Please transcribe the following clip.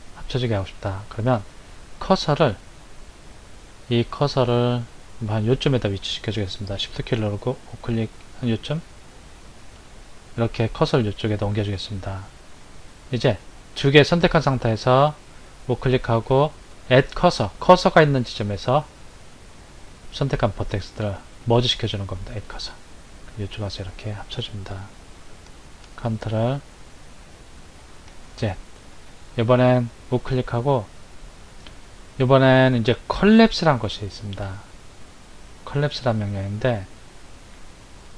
합쳐지게 하고 싶다. 그러면 커서를 한 요점에다 위치시켜 주겠습니다. Shift 키를 누르고 우클릭 한 요점, 이렇게 커서를 이쪽에다 옮겨 주겠습니다. 이제 두 개 선택한 상태에서 우클릭하고 Add 커서가 있는 지점에서 선택한 버텍스들을 머지 시켜주는 겁니다. Add 커서. 이쪽 와서 이렇게 합쳐줍니다. 컨트롤 Z. 이번엔 우클릭하고, 이번엔 이제 컬랩스란 것이 있습니다. 컬랩스란 명령인데,